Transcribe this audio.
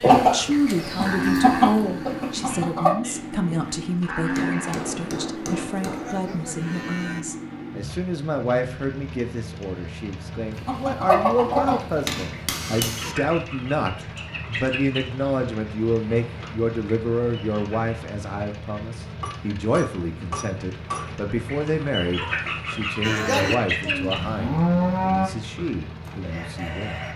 Truly kind of you to call, she said at once, coming up to him with both hands outstretched and frank gladness in her eyes. As soon as my wife heard me give this order, she exclaimed, "What are you about, husband?" "I doubt not, but in acknowledgement you will make your deliverer your wife as I have promised." He joyfully consented, but before they married, she changed my wife into a hind. This is she whom you see there.